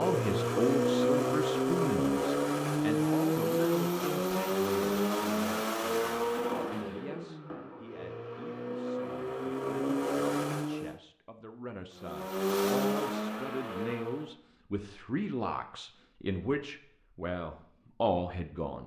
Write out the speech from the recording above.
all his old silver spoons, and all the little yes, he had even some chest of the Renaissance, all studded nails with 3 locks, in which, well, all had gone.